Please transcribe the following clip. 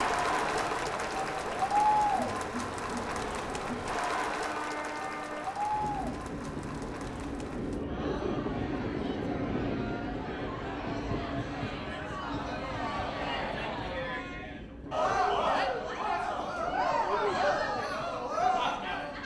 (no speech)